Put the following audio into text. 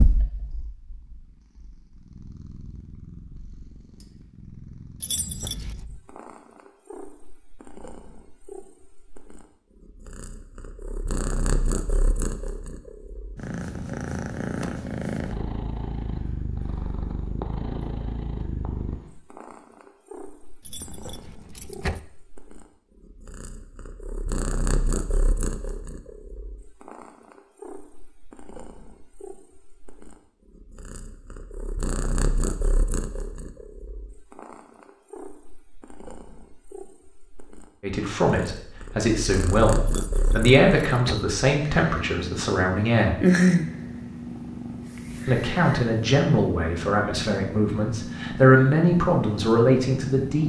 From it, as it soon will, and the air becomes of the same temperature as the surrounding air. An account in a general way for atmospheric movements, there are many problems relating to the